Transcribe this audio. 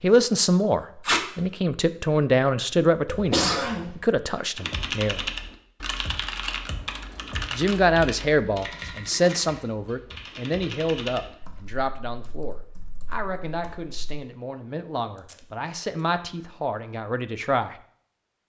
He listened some more. Then he came tiptoeing down and stood right between them. He could have touched him, nearly. Jim got out his hairball and said something over it, and then he held it up and dropped it on the floor. I reckoned I couldn't stand it more than a minute longer, but I set my teeth hard and got ready to try.